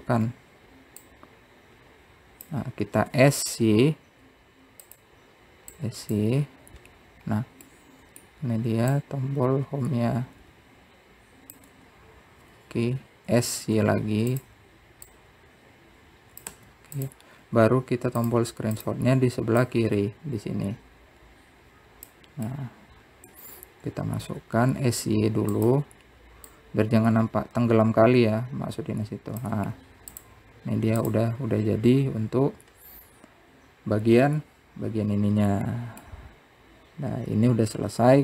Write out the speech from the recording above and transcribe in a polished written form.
kan. Nah, kita SC. Nah, ini dia tombol home-nya. Oke, SC lagi. Oke, baru kita tombol screenshot-nya di sebelah kiri di sini. Nah, kita masukkan SC dulu biar jangan nampak tenggelam kali ya, maksudnya situ. Nah, ini dia udah jadi untuk bagian ininya. Nah, ini udah selesai.